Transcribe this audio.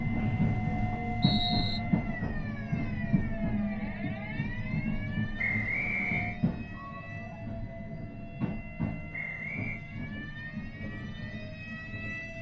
(no speech)